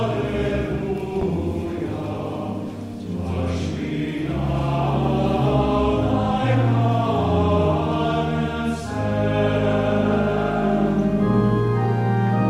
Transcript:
(no speech)